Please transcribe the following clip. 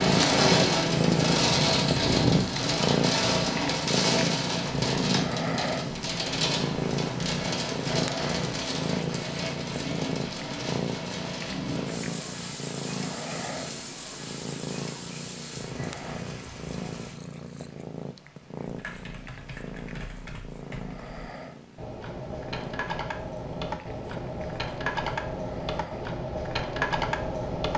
(no speech)